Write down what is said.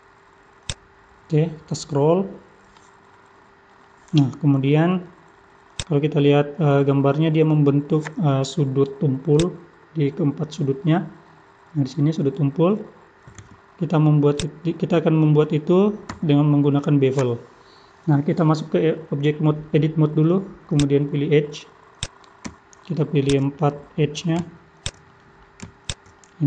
Oke, kita scroll. Nah, kemudian kalau kita lihat gambarnya, dia membentuk sudut tumpul di keempat sudutnya. Nah, di sini sudut tumpul. Kita akan membuat itu dengan menggunakan bevel. Nah, kita masuk ke object mode, edit mode dulu, kemudian pilih edge. Kita pilih 4 edge-nya.